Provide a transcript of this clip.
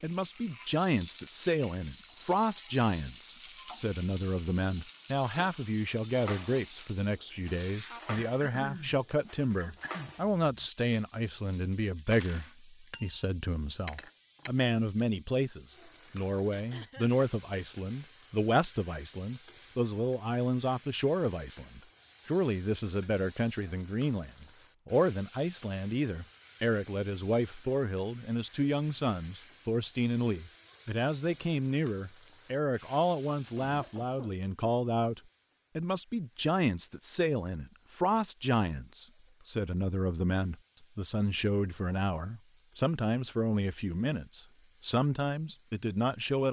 "It must be giants that sail in it, frost giants," said another of the men. "Now half of you shall gather grapes for the next few days, and the other half shall cut timber. I will not stay in Iceland and be a beggar," he said to himself. A man of many places, Norway, the north of Iceland, the west of Iceland, those little islands off the shore of Iceland. Surely this is a better country than Greenland, or than Iceland either. Eric led his wife Thorhild and his 2 young sons, Thorstein and Leif. But as they came nearer, Eric all at once laughed loudly and called out, "It must be giants that sail in it, frost giants," said another of the men. The sun showed for an hour, sometimes for only a few minutes, sometimes it did not show at